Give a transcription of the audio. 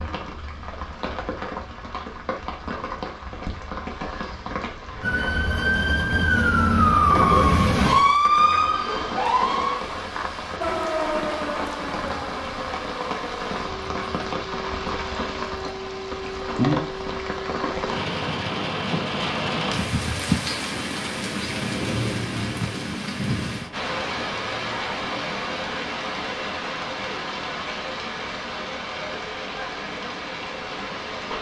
(no speech)